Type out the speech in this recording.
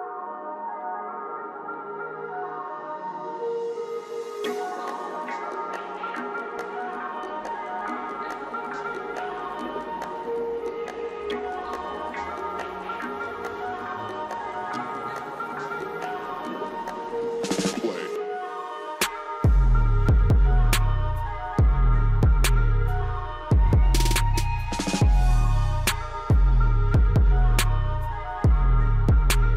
(no speech)